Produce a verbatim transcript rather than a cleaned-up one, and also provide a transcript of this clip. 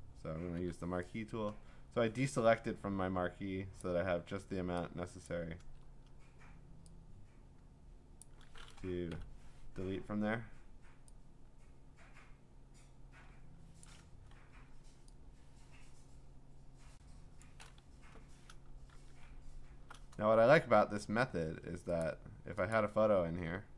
So I'm going to use the marquee tool. So I deselect it from my marquee so that I have just the amount necessary to delete from there. Now what I like about this method is that if I had a photo in here,